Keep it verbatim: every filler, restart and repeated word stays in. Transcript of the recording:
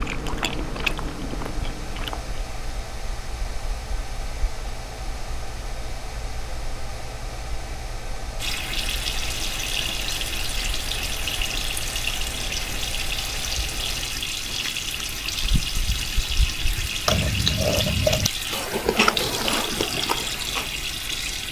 (no speech)